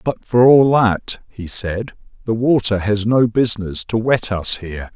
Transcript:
"But for all that," he said, "the water has no business to wet us here.